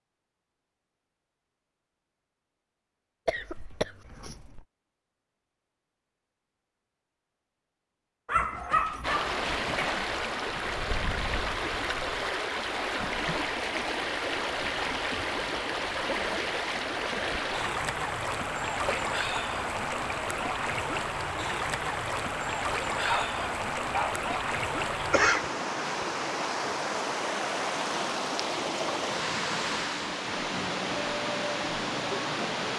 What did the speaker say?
(no speech)